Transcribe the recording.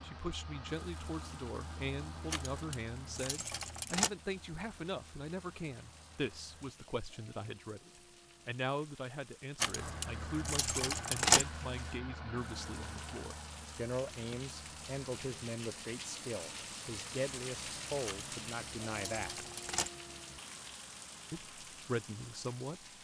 She pushed me gently towards the door and, holding out her hand, said, "I haven't thanked you half enough, and I never can." This was the question that I had dreaded. And now that I had to answer it, I cleared my throat and bent my gaze nervously on the floor. General Ames handled his men with great skill. His deadliest foe could not deny that. It threatened me somewhat.